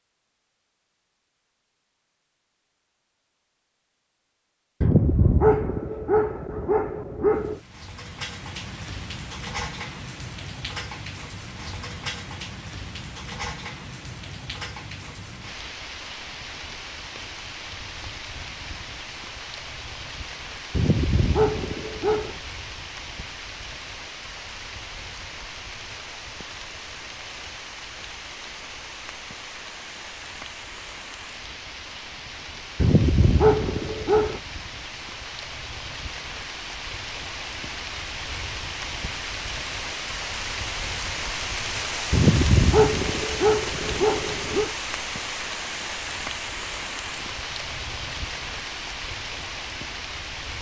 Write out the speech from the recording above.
(no speech)